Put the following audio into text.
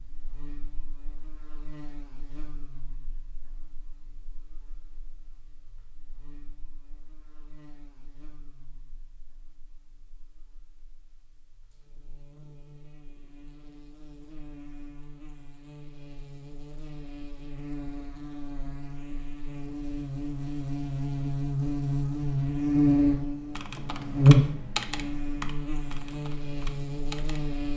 (no speech)